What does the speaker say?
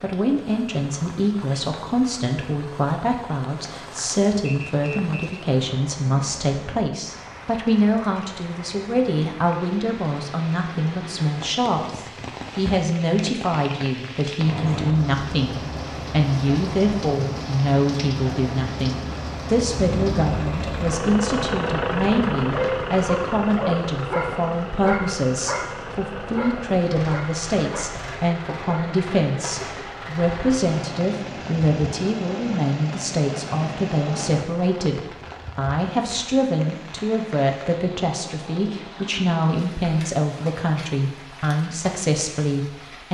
But when entrance and egress are constant or required by crowds, certain further modifications must take place. But we know how to do this already. Our window bars are nothing but small shafts. He has notified you that he can do nothing, and you therefore know he will do nothing. This federal government was instituted mainly as a common agent for foreign purposes, for free trade among the states, and for common defense. Representative liberty will remain in the states after they are separated. I have striven to avert the catastrophe which now impends over the country unsuccessfully.